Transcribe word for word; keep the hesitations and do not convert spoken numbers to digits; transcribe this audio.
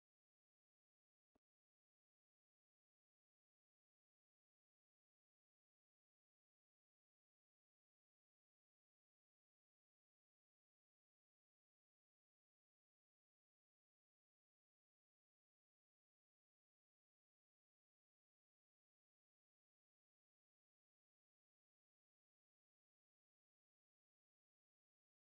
(no speech)